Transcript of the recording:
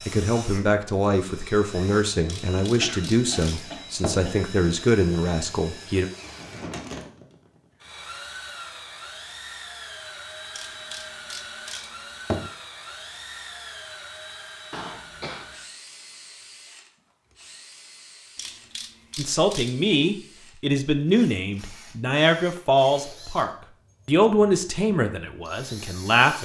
I could help him back to life with careful nursing, and I wish to do so, since I think there is good in the rascal. Insulting me, it has been new named Niagara Falls Park. The old one is tamer than it was and can laugh